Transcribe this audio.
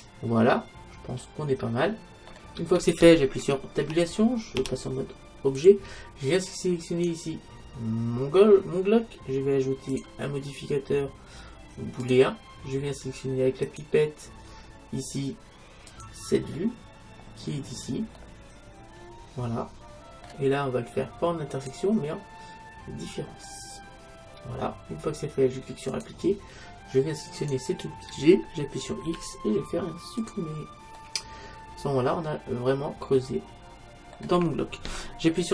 Voilà, je pense qu'on est pas mal. Une fois que c'est fait, j'appuie sur tabulation, je passe en mode objet. Je viens sélectionner ici mon bloc, je vais ajouter un modificateur booléen. Je viens sélectionner avec la pipette ici cette vue qui est ici. Voilà. Et là, on va le faire pas en intersection, mais en différence. Voilà. Une fois que c'est fait, je clique sur appliquer. Je viens sélectionner ces tout petits G, j'appuie sur X et je vais faire un supprimer. À ce moment-là, on a vraiment creusé dans mon bloc. J'appuie sur